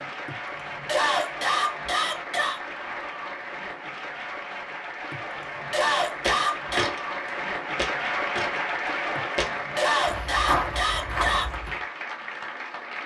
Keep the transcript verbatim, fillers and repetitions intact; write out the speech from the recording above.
(no speech)